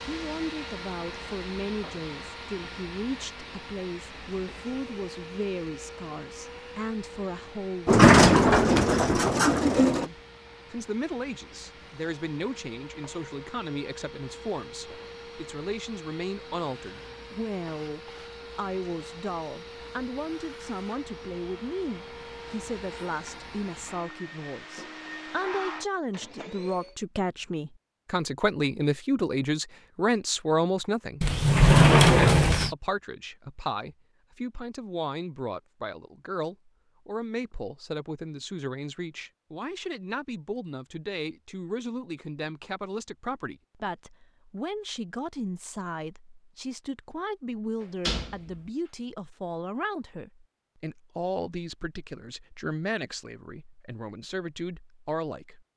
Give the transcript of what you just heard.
He wandered about for many days till he reached a place where food was very scarce, and for a whole week. Since the Middle Ages, there has been no change in social economy except in its forms. Its relations remain unaltered. Well, I was dull and wanted someone to play with me, he said at last in a sulky voice. And I challenged the rock to catch me. Consequently, in the feudal ages, rents were almost nothing. A partridge, a pie, a few pints of wine brought by a little girl, or a maypole set up within the suzerain's reach. Why should it not be bold enough today to resolutely condemn capitalistic property? But when she got inside, she stood quite bewildered at the beauty of all around her. In all these particulars, Germanic slavery and Roman servitude are alike.